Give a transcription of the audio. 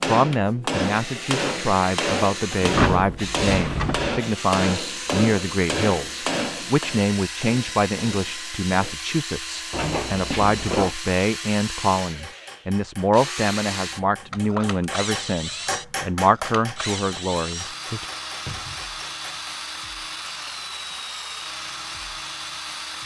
From them, the Massachusetts tribe about the bay derived its name, signifying near the great hills, which name was changed by the English to Massachusetts and applied to both bay and colony. And this moral stamina has marked New England ever since, and marked her to her glory.